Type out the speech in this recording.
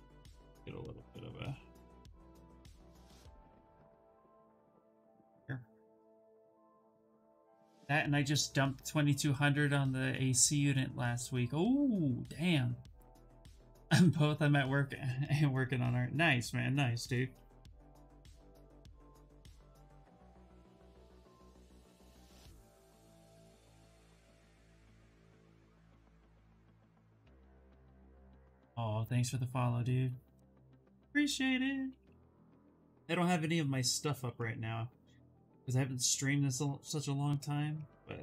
Get a little bit of a that, and I just dumped 2200 on the AC unit last week. Oh, damn. Both I'm at work and working on art. Nice, man. Nice, dude. Oh, thanks for the follow, dude. Appreciate it. I don't have any of my stuff up right now because I haven't streamed this such a long time.